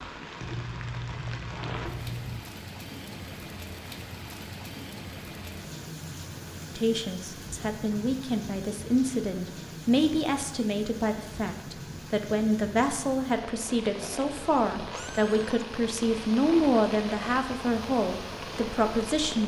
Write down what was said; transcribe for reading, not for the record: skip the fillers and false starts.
Expectations have been weakened by this incident may be estimated by the fact that when the vessel had proceeded so far that we could perceive no more than the half of her hull, the proposition